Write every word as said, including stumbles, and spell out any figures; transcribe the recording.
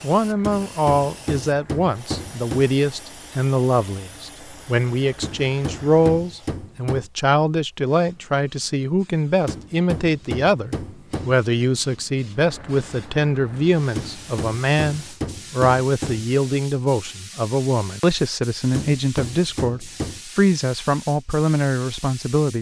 One among all is at once the wittiest and the loveliest. When we exchange roles, and with childish delight try to see who can best imitate the other, whether you succeed best with the tender vehemence of a man, or I with the yielding devotion of a woman. Malicious citizen and agent of discord frees us from all preliminary responsibility.